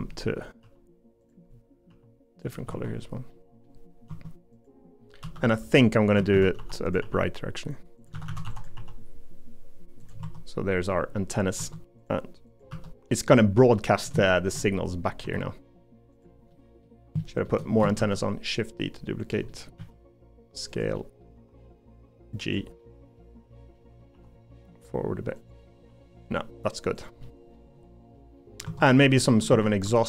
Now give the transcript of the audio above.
to different color here as well. And I think I'm going to do it a bit brighter actually. So there's our antennas. It's going to broadcast the signals back here now. Should I put more antennas on? Shift D to duplicate. Scale G. Forward a bit. No, that's good. And maybe some sort of an exhaust